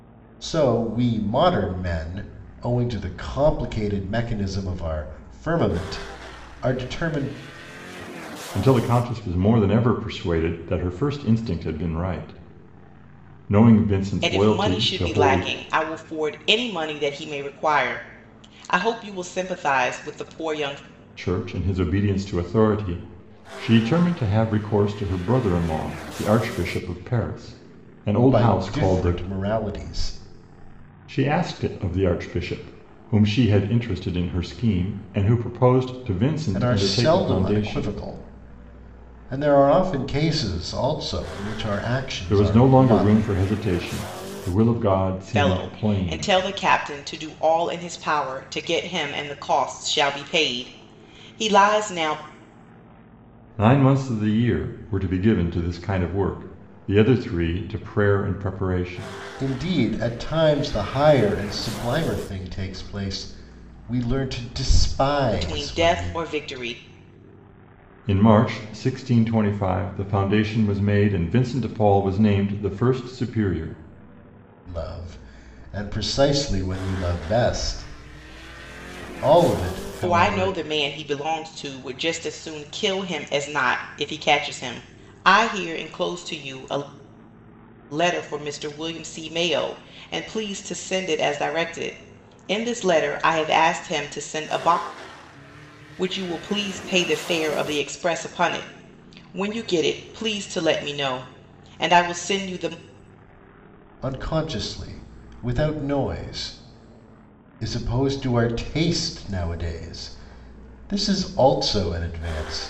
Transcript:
So we modern men, owing to the complicated mechanism of our firmament, are determined until the Countess was more than ever persuaded that her first instinct had been right. Knowing Vincent's loyalty, and if money should be lacking, I will forward any money that he may require. I hope you will sympathize with the poor young Church and his obedience to authority. She determined to have recourse to her brother-in-law, the Archbishop of Paris, an old house called the Moralities. She asked it of the Archbishop, whom she had interested in her scheme, and who proposed to Vincent and are seldom unequivocal. And there are often cases, also, in which our actions There was no longer room for hesitation. The will of God seemed plain. And tell the captain to do all in his power to get him, and the costs shall be paid. He lies now. 9 months of the year were to be given to this kind of work, the other 3 to prayer and preparation. Indeed, at times the higher and sublimer thing takes place. We learn to despise between death or victory. In March 1625, the foundation was made, and Vincent de Paul was named the first superior. Love, and precisely when we love best. All of it. For I know the man he belongs to would just as soon kill him as not if he catches him. I here enclose to you a letter for Mr. William C. Mayo, and please to send it as directed. In this letter I have asked him to send a box, which you will please pay the fare of the express upon it. When you get it, please to let me know, and I will send you the... Unconsciously, without noise, is opposed to our taste nowadays. This is also an advance.